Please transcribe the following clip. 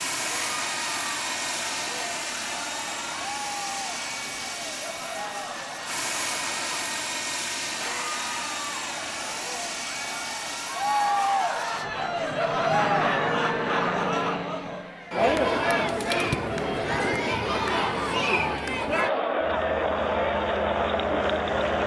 (no speech)